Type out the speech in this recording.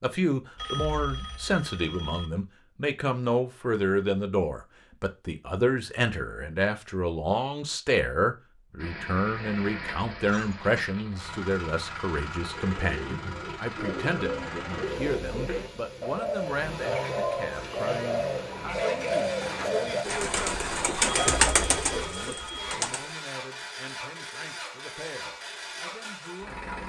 A few, the more sensitive among them, may come no further than the door, but the others enter, and after a long stare, return and recount their impressions to their less courageous companion. I pretended I did not hear them, but one of them ran back to the cab, crying, and 10 francs for the fare. I then drew a